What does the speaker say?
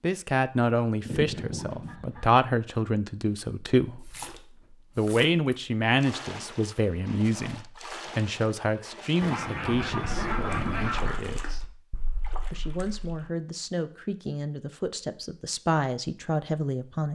This cat not only fished herself, but taught her children to do so too. The way in which she managed this was very amusing, and shows how extremely sagacious feline nature is. She once more heard the snow creaking under the footsteps of the spy as he trod heavily upon it.